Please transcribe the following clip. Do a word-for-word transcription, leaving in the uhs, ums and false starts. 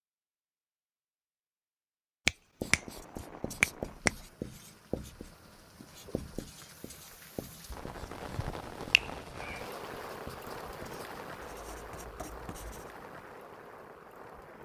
(no speech)